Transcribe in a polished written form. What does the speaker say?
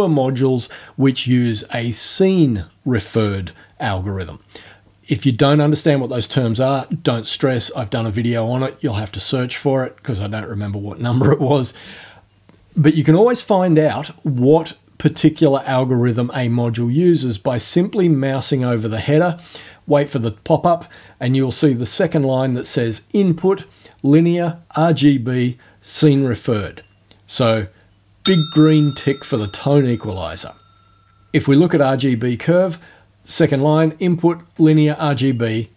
modules which use a scene referred algorithm. If you don't understand what those terms are, don't stress. I've done a video on it. You'll have to search for it because I don't remember what number it was. But you can always find out what particular algorithm a module uses by simply mousing over the header, wait for the pop-up, and you'll see the second line that says input, linear, RGB, scene referred. So big green tick for the tone equalizer. If we look at RGB curve, second line, input, linear, RGB,